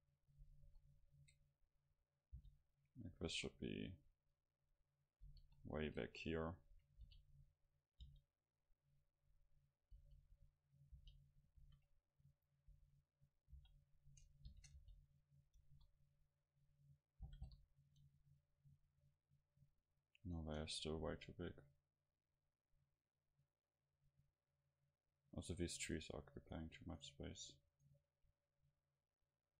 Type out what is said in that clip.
Like this should be way back here. No, they're still way too big. Also, these trees are occupying too much space.